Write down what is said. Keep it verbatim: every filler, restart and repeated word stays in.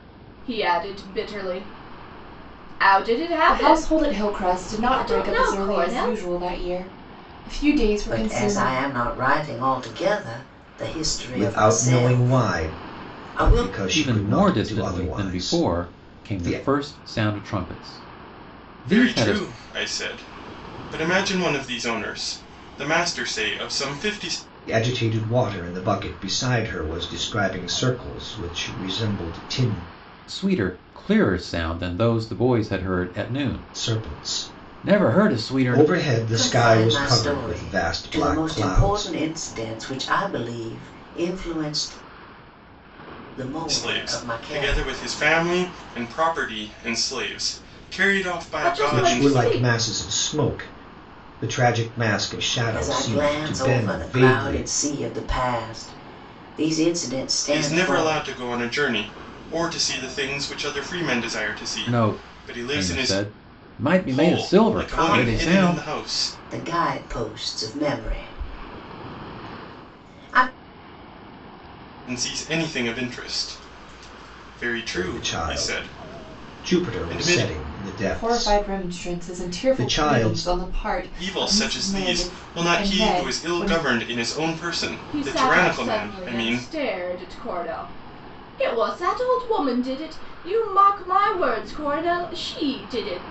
he added bitterly. How did it happen? The household at Hillcrest did not break up as early as usual that year. A few days were consumed. But as I am not writing altogether the history of myself, without knowing why, I will. Because even more distantly than before came the yeah. first sound of trumpets. Very true, I said. But imagine one of these owners, the master, say, of some fifty... The agitated water in the bucket beside her was describing circles which resembled tin. Sweeter, clearer sound than those the boys had heard at noon. Serpents. Never heard a sweeter... Overhead, the sky was covered with vast black clouds. To the most important incidents which I believe influenced the most of my character. Together with his family and property and slaves, carried off by a god. Which were like masses of smoke. The tragic mask of shadows seemed to bend over the vaguely. Clouded sea of the past, these incidents stand. He is never allowed to go on a journey, or to see the things which other free men desire to see. No, but he lives in his said. Might be made of silver. Like a woman hidden in the house. The guideposts of memory. I and sees anything of interest. Very true, he said. Jupiter was setting in the depths. Horrified remonstrances and tearful pleadings on the part evils such as these will not he who is ill-governed in his own person, the tyrannical man, I mean. He stared at Cordell. It was that old woman did it. You mark my words, Cordell. She did it.